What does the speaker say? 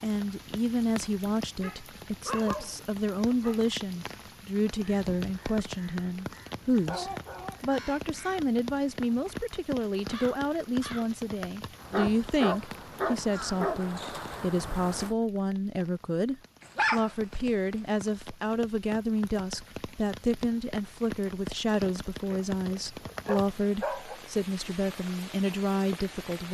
And even as he watched it, its lips, of their own volition, drew together and questioned him. Whose? But Dr. Simon advised me most particularly to go out at least once a day. Do you think, he said softly, it is possible one ever could? Lawford peered, as if out of a gathering dusk that thickened and flickered with shadows before his eyes. Lawford, said Mr. Bethany in a dry, difficult voice.